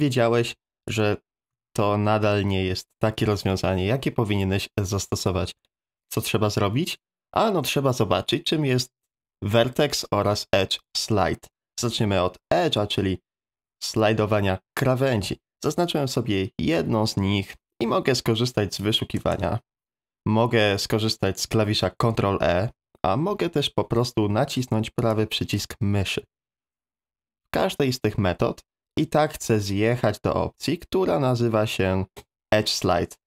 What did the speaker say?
wiedziałeś, że to nadal nie jest takie rozwiązanie, jakie powinieneś zastosować. Co trzeba zrobić? No trzeba zobaczyć, czym jest Vertex oraz Edge Slide. Zaczniemy od Edge'a, czyli slajdowania krawędzi. Zaznaczyłem sobie jedną z nich i mogę skorzystać z wyszukiwania. Mogę skorzystać z klawisza Ctrl-E, a mogę też po prostu nacisnąć prawy przycisk myszy. W każdej z tych metod i tak chcę zjechać do opcji, która nazywa się Edge Slide.